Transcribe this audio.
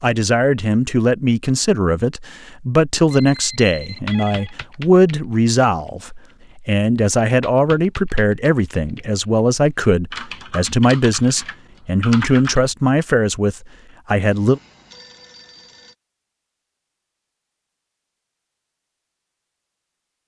I desired him to let me consider of it, but till the next day, and I would resolve. And as I had already prepared everything as well as I could, as to my business, and whom to entrust my affairs with, I had little